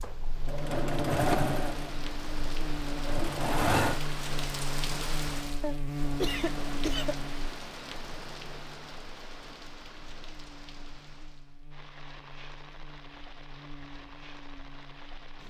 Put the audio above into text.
(no speech)